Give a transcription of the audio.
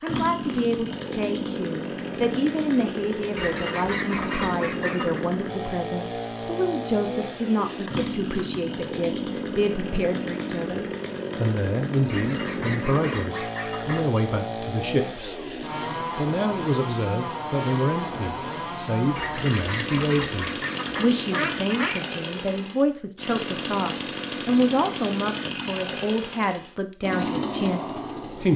I'm glad to be able to say, too, that even in the heyday of their delight and surprise over their wonderful presents, the little Josephs did not forget to appreciate the gifts they had prepared for each other. And there, indeed, came the Peregrinos, on their way back to the ships. But now it was observed that they were empty, save for the man who rode them. "Wish you were saying," said Jimmy, that his voice was choked with sobs, and was also muffled, for his old hat had slipped down to his chin.